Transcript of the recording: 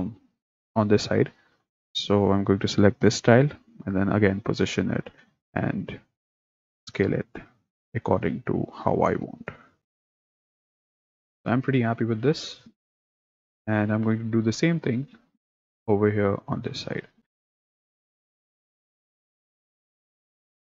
on this side. So I'm going to select this style and then again position it and scale it according to how I want. I'm pretty happy with this, and I'm going to do the same thing over here on this side.